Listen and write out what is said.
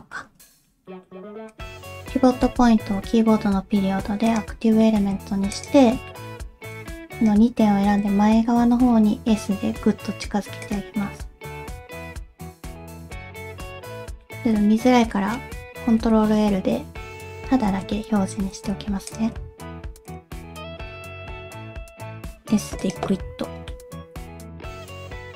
か。ピボットポイントをキーボードのピリオドでアクティブエレメントにして、この2点を選んで前側の方に S でグッと近づけてあげます。ちょっと見づらいからコントロール L で肌だけ表示にしておきますね。S でクイッと。